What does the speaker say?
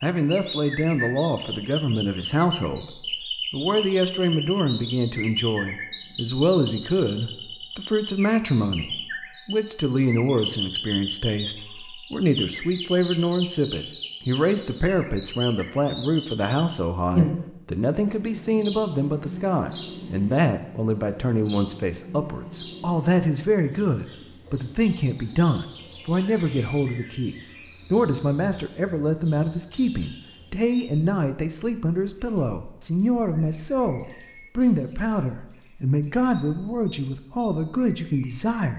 Having thus laid down the law for the government of his household, the worthy Esdras Maduran began to enjoy, as well as he could, the fruits of matrimony, which to Leonora's inexperienced taste were neither sweet-flavored nor insipid. He raised the parapets round the flat roof of the house so high that nothing could be seen above them but the sky, and that only by turning one's face upwards. All that is very good, but the thing can't be done, for I never get hold of the keys, nor does my master ever let them out of his keeping. Day and night they sleep under his pillow. Señor of my soul, bring that powder, and may God reward you with all the good you can desire.